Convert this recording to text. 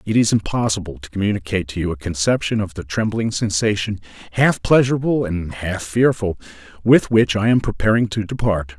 It is impossible to communicate to you a conception of the trembling sensation, half pleasurable and half fearful, with which I am preparing to depart.